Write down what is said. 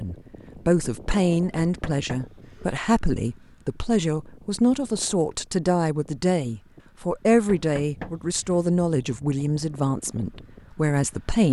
both of pain and pleasure. But happily, the pleasure was not of the sort to die with the day, for every day would restore the knowledge of William's advancement, whereas the pain